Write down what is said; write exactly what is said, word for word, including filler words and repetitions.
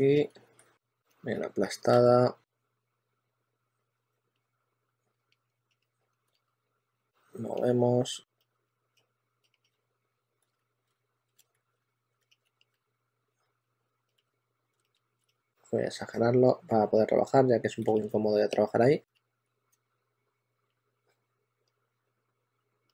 Y bien aplastada. Movemos. Voy a exagerarlo para poder trabajar, ya que es un poco incómodo ya trabajar ahí.